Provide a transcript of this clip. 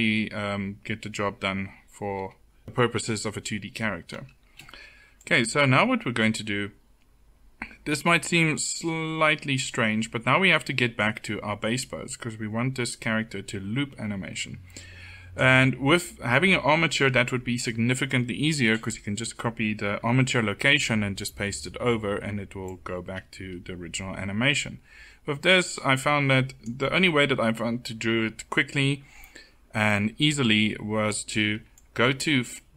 get the job done for the purposes of a 2D character. Okay, so now what we're going to do, this might seem slightly strange, but now we have to get back to our base pose because we want this character to loop animation. And with having an armature, that would be significantly easier because you can just copy the armature location and just paste it over and it will go back to the original animation. With this, I found that the only way that I found to do it quickly and easily was to go to